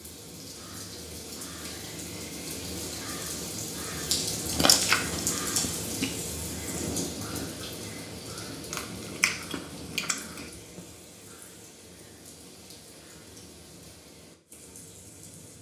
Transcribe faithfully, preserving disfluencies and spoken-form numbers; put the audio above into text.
(no speech)